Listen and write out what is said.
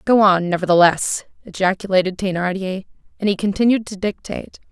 "Go on, nevertheless," ejaculated Thénardier, and he continued to dictate.